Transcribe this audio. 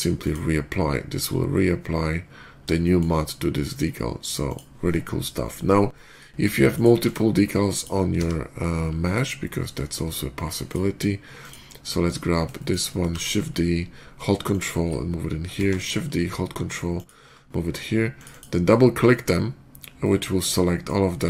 simply reapply. This will reapply the new matte to this decal. So really cool stuff. Now, if you have multiple decals on your mesh, because that's also a possibility. So let's grab this one, Shift D, hold Control and move it in here. Shift D, hold Control, move it here. Then double click them, which will select all of them